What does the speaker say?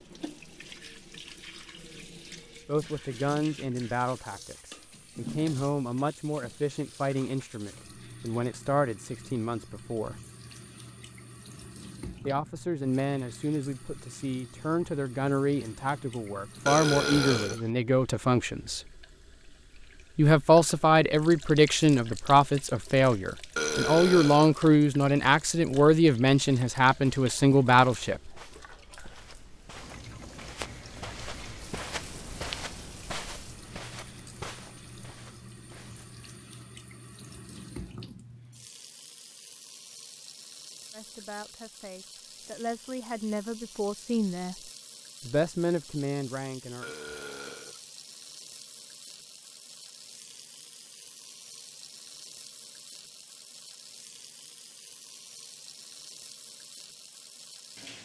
both with the guns and in battle tactics, and came home a much more efficient fighting instrument than when it started 16 months before. The officers and men, as soon as we put to sea, turn to their gunnery and tactical work far more eagerly than they go to functions. You have falsified every prediction of the prophets of failure. In all your long cruise, not an accident worthy of mention has happened to a single battleship. About her face that Leslie had never before seen there. The best men of command rank in our...